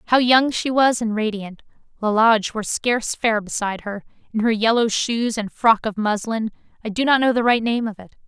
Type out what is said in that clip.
How young she was and radiant. Lalage were scarce fair beside her, in her yellow shoes and frock of muslin, I do not know the right name of it.